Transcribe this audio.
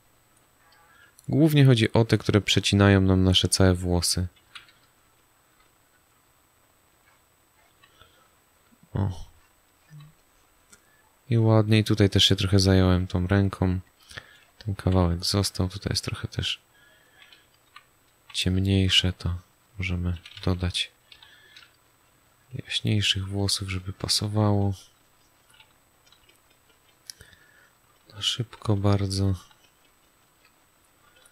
Głównie chodzi o te, które przecinają nam nasze całe włosy. O. I ładnie. I tutaj też się trochę zająłem tą ręką. Ten kawałek został. Tutaj jest trochę też ciemniejsze. To możemy dodać jaśniejszych włosów, żeby pasowało. Na szybko bardzo.